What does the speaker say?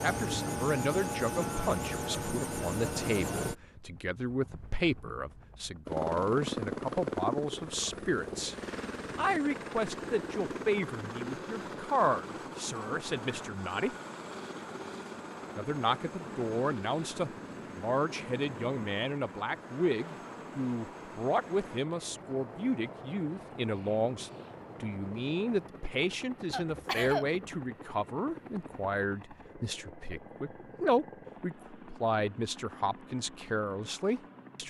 After supper, another jug of punch was put upon the table, together with a paper of cigars and a couple bottles of spirits. "I request that you'll favor me with your card, sir," said Mr. Noddy. Another knock at the door announced a large-headed young man in a black wig who brought with him a scorbutic youth in a long... "Do you mean that the patient is in a fair way to recover?" inquired Mr. Pickwick. "No," replied Mr. Hopkins carelessly. Mr.